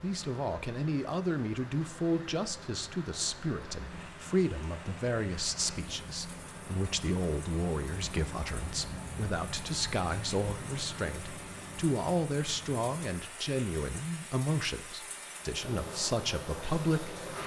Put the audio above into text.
Least of all can any other meter do full justice to the spirit and freedom of the various speeches in which the old warriors give utterance, without disguise or restraint, to all their strong and genuine emotions. Edition of such of the public